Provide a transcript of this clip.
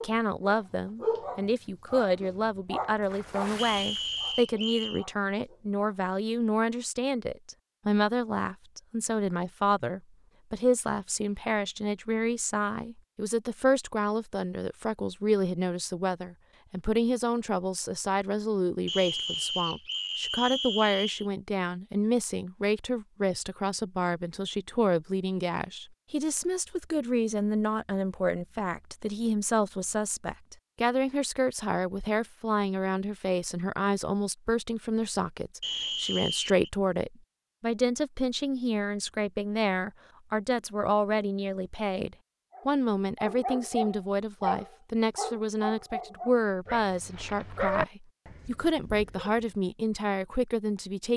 cannot love them, and if you could, your love would be utterly thrown away. They could neither return it, nor value, nor understand it. My mother laughed, and so did my father, but his laugh soon perished in a dreary sigh. It was at the first growl of thunder that Freckles really had noticed the weather, and putting his own troubles aside resolutely, raced for the swamp. She caught at the wire as she went down, and missing, raked her wrist across a barb until she tore a bleeding gash. He dismissed with good reason the not unimportant fact that he himself was suspect. Gathering her skirts higher, with hair flying around her face and her eyes almost bursting from their sockets, she ran straight toward it. By dint of pinching here and scraping there, our debts were already nearly paid. One moment everything seemed devoid of life, the next there was an unexpected whir, buzz, and sharp cry. You couldn't break the heart of meat entire quicker than to be taken